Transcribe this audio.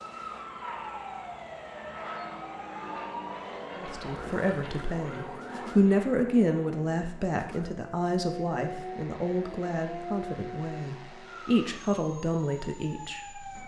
Forever to pay, who never again would laugh back into the eyes of life in the old, glad, confident way, each huddled dumbly to each,